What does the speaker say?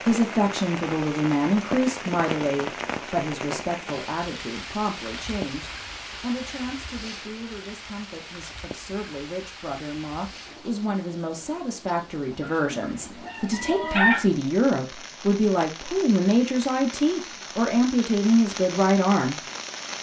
His affection for the little man increased mightily, but his respectful attitude promptly changed, and a chance to reprieve or discomfort his absurdly rich brother-in-law was one of his most satisfactory diversions. But to take Patsy to Europe would be like pulling the Major's eye teeth or amputating his good right arm.